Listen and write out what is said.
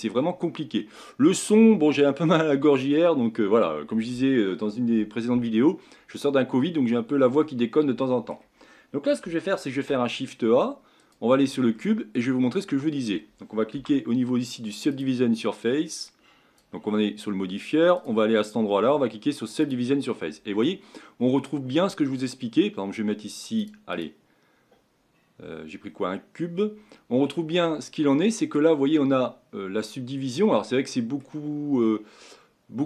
C'est vraiment compliqué. Le son, bon, j'ai un peu mal à la gorge hier, donc voilà, comme je disais dans une des précédentes vidéos, je sors d'un Covid, donc j'ai un peu la voix qui déconne de temps en temps. Donc là, ce que je vais faire, c'est que je vais faire un Shift A, on va aller sur le cube, et je vais vous montrer ce que je disais. Donc on va cliquer au niveau ici du Subdivision Surface, donc on va aller sur le modifieur, on va aller à cet endroit-là, on va cliquer sur Subdivision Surface. Et vous voyez, on retrouve bien ce que je vous expliquais, par exemple, je vais mettre ici, allez, j'ai pris quoi, un cube. On retrouve bien ce qu'il en est, c'est que là, vous voyez, on a la subdivision. Alors c'est vrai que c'est beaucoup